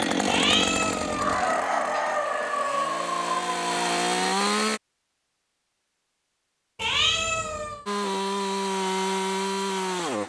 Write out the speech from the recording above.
(no speech)